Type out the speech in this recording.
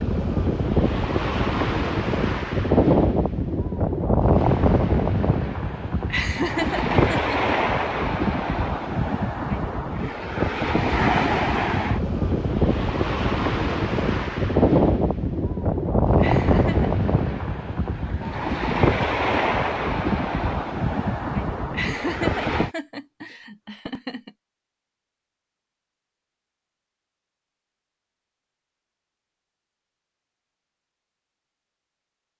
(no speech)